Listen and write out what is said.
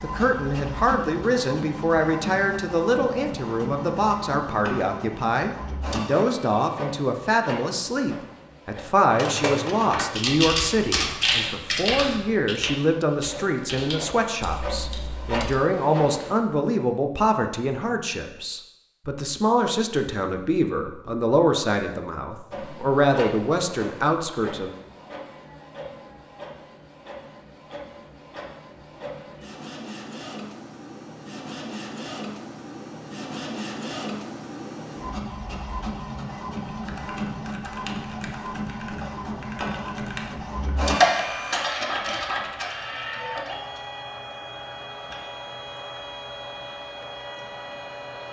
The curtain had hardly risen before I retired to the little anteroom of the box our party occupied, and dozed off into a fathomless sleep. At 5 she was lost in New York City, and for 4 years she lived on the streets and in the sweatshops, enduring almost unbelievable poverty and hardships. But the smaller sister town of Beaver, on the lower side of the mouth, or rather the western outskirts of